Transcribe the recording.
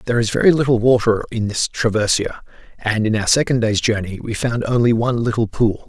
There is very little water in this traversia, and in our second day's journey we found only one little pool.